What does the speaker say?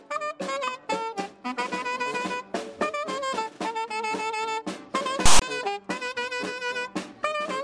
(no speech)